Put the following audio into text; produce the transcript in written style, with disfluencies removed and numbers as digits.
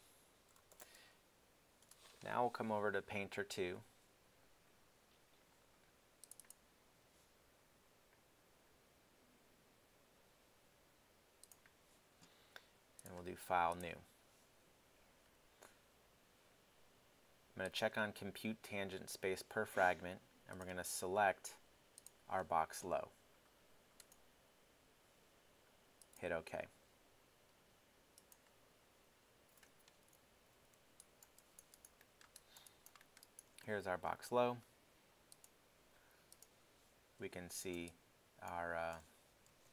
Now we'll come over to Painter 2. And we'll do File, New. I'm going to check on Compute Tangent Space per Fragment, and we're going to select our box low. Hit OK. Here's our box low. We can see our